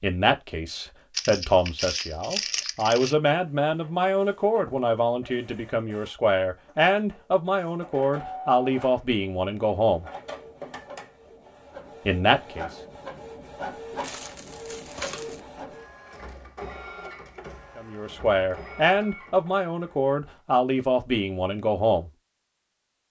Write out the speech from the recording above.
"In that case," said Tom Cecial, "I was a madman of my own accord when I volunteered to become your squire, and of my own accord I'll leave off being one and go home." "In that case," "become your squire, and of my own accord I'll leave off being one and go home."